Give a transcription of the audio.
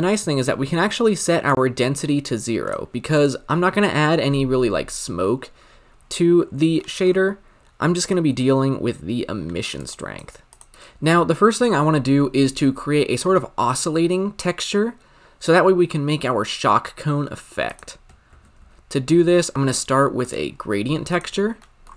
The nice thing is that we can actually set our density to 0 because I'm not going to add any really like smoke to the shader. I'm just going to be dealing with the emission strength. Now, the first thing I want to do is to create a sort of oscillating texture so that way we can make our shock cone effect. To do this, I'm going to start with a gradient texture.